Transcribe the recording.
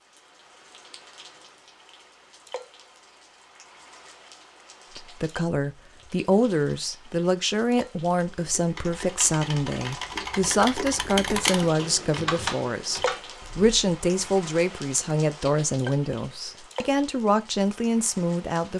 The color, the odors, the luxuriant warmth of some perfect southern day. The softest carpets and rugs covered the floors. Rich and tasteful draperies hung at doors and windows. Began to rock gently and smooth out the